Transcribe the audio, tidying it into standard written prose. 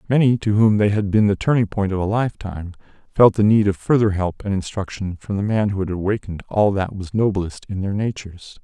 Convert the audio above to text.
Many, to whom they had been the turning point of a lifetime, felt the need of further help and instruction from the man who had awakened all that was noblest in their natures.